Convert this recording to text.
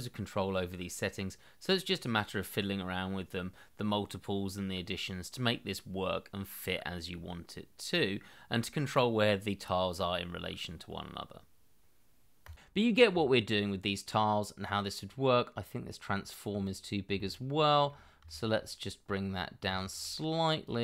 of control over these settings, so it's just a matter of fiddling around with them, the multiples and the additions, to make this work and fit as you want it to, and to control where the tiles are in relation to one another. But you get what we're doing with these tiles and how this would work. I think this transform is too big as well, so let's just bring that down slightly.